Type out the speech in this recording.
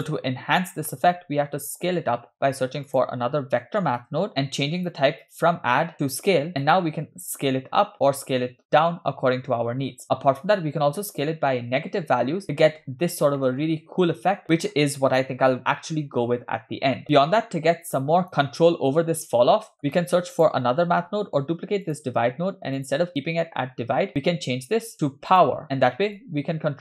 To enhance this effect, we have to scale it up by searching for another vector math node and changing the type from add to scale, and now we can scale it up or scale it down according to our needs. Apart from that, we can also scale it by negative values to get this sort of a really cool effect, which is what I think I'll actually go with at the end. Beyond that, to get some more control over this fall off, we can search for another math node or duplicate this divide node, and instead of keeping it at divide, we can change this to power, and that way we can control